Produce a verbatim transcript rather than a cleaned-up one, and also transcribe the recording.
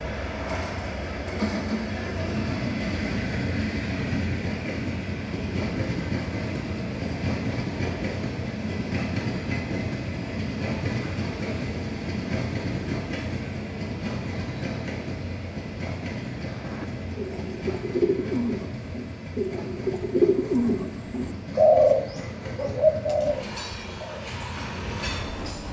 (no speech)